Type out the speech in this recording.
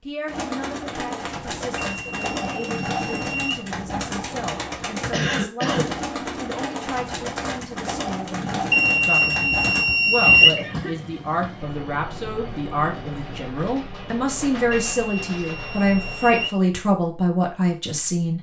Pierre had not the tragic persistence that made him able to attend to the business himself, and so disliked it, and only tried to return to the school when he... Socrates. Well, but is the arc of the rhapsode the arc of the general? I must seem very silly to you, but I am frightfully troubled by what I have just seen.